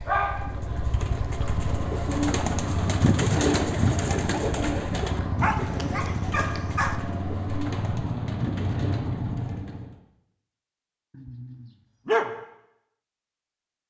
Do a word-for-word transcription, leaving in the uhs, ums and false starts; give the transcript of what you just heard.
(no speech)